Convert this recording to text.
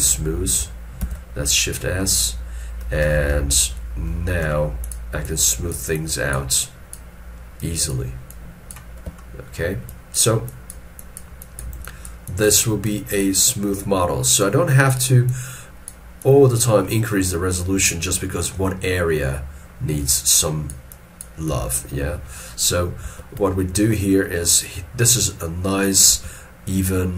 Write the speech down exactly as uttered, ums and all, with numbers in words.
smooth. That's Shift S, and now I can smooth things out easily. Okay, so this will be a smooth model, so I don't have to all the time increase the resolution just because one area needs some love. Yeah, so what we do here is, this is a nice even